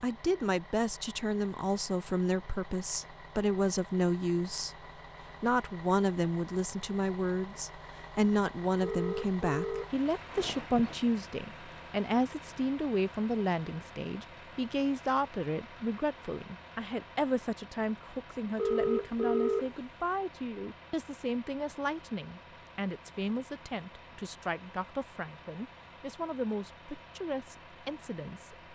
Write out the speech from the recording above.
I did my best to turn them also from their purpose, but it was of no use. Not one of them would listen to my words, and not one of them came back. He left the ship on Tuesday, and as it steamed away from the landing stage, he gazed after it regretfully. I had ever such a time coaxing her to let me come down and say goodbye to you. It's the same thing as lightning, and its famous attempt to strike Dr. Franklin is one of the most picturesque incidents